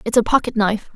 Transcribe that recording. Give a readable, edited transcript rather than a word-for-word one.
It's a pocket knife.